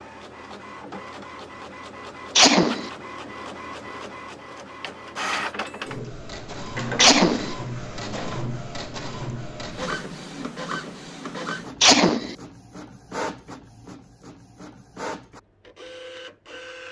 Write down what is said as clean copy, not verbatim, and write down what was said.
(no speech)